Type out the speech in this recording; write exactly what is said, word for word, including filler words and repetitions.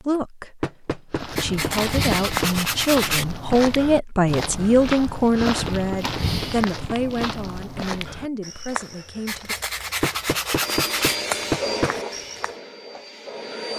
Look. She held it out, and the children, holding it by its yielding corners, read. Then the play went on, and an attendant presently came to the